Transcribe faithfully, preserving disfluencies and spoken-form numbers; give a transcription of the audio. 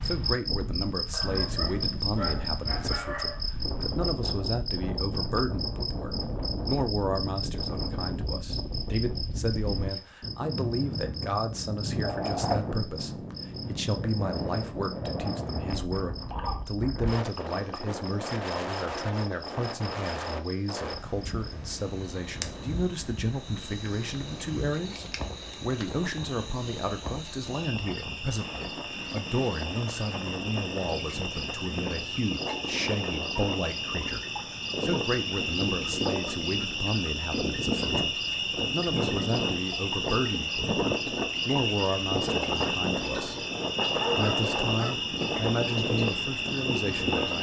So great were the number of slaves who waited upon the inhabitants of Phutra, that none of us was apt to be overburdened with work, nor were our masters unkind to us. David, said the old man, I believe that God sent us here for just that purpose. It shall be my life work to teach them his word, to lead them into the light of his mercy while we are training their hearts and hands in the ways of culture and civilization. Do you notice the general configuration of the two areas? Where the oceans are upon the outer crust is land here. Presently, a door in one side of the arena wall was opened to admit a huge, shaggy, bowl-like creature. So great were the number of slaves who waited upon the inhabitants of Phutra, that none of us was apt to be overburdened with work, nor were our masters unkind to us. And at this time, I imagine came the first realization that my